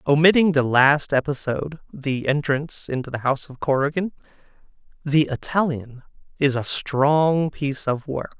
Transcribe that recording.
Omitting the last episode, the entrance into the House of Corrigan, The Italian is a strong piece of work.